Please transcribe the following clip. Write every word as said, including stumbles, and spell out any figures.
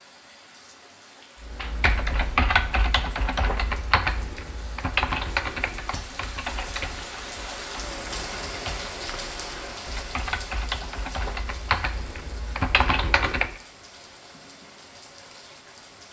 (no speech)